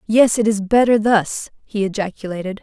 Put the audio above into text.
Yes, it is better thus," he ejaculated.